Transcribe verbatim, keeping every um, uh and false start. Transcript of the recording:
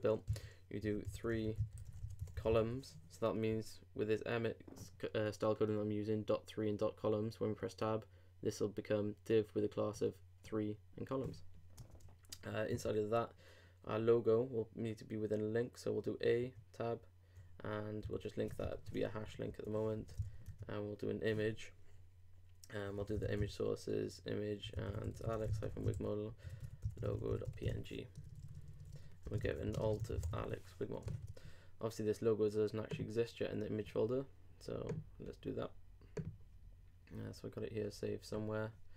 built, you do three columns. So that means with this M X uh, style coding I'm using, dot three and dot columns, when we press tab, this will become div with a class of three and columns. Uh, inside of that, our logo will need to be within a link, so we'll do a tab, and we'll just link that to be a hash link at the moment, and we'll do an image, and we'll do the image sources, image, and alex-wigmore logo.png, and we'll give an alt of Alex Wigmore. Obviously this logo doesn't actually exist yet in the image folder, so let's do that. Uh, so I got it here saved somewhere.